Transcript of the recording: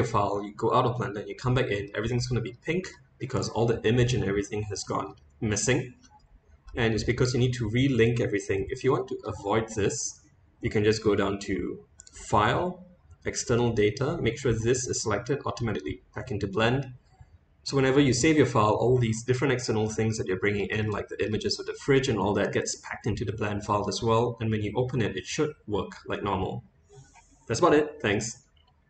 file, you go out of Blender, you come back in, everything's going to be pink because all the image and everything has gone missing. And it's because you need to relink everything. If you want to avoid this, you can just go down to File, External Data, make sure this is selected automatically back into Blend. So whenever you save your file, all these different external things that you're bringing in, like the images of the fridge and all that, gets packed into the Blend file as well. And when you open it, it should work like normal. That's about it. Thanks.